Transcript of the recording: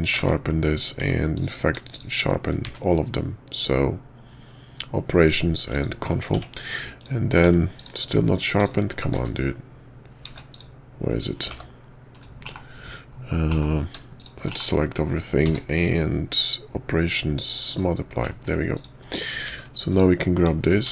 sharpen this, and in fact sharpen all of them. So operations and control, and then still not sharpened. Come on, dude, where is it? Let's select everything and operations multiply. There we go. So now we can grab this